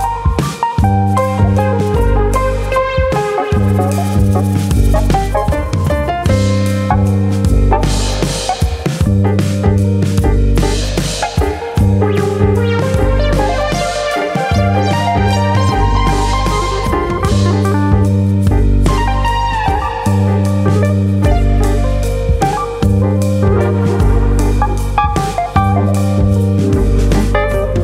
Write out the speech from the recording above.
(no speech)